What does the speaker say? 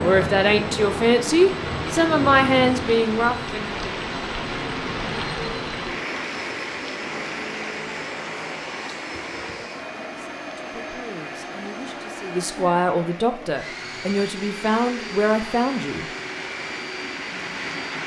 Or if that ain't to your fancy, some of my hands being rough and... and you wish to see the squire or the doctor, and you're to be found where I found you.